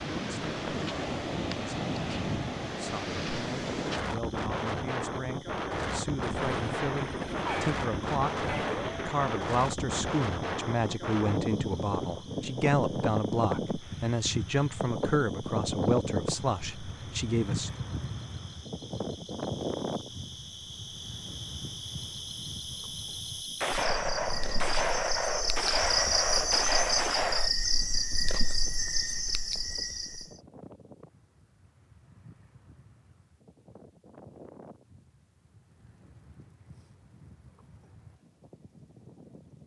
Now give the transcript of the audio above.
Handspring, soothe a frightened filly, tinker a clock, carve a Gloucester schooner which magically went into a bottle. She galloped down a block, and as she jumped from a curb across a welter of slush, she gave us